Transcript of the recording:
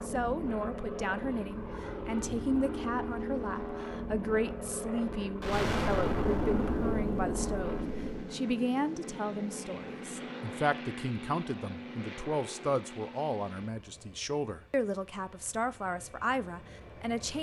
So Nora put down her knitting, and taking the cat on her lap, a great sleepy white fellow who had been purring by the stove, she began to tell them stories. In fact, the king counted them, and the 12 studs were all on Her Majesty's shoulder. A little cap of starflowers for Ivra, and a chain